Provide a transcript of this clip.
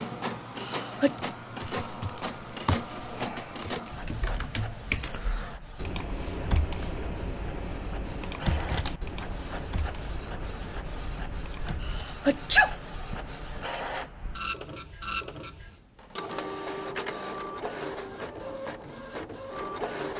But achoo!